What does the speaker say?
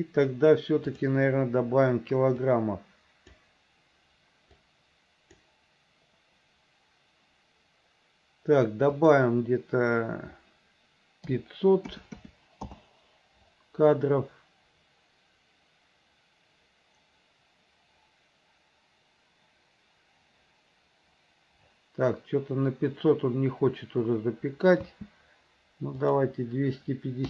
И тогда все-таки, наверное, добавим килограммов. Так, добавим где-то 500 кадров. Так, что-то на 500 он не хочет уже запекать. Ну, давайте 250.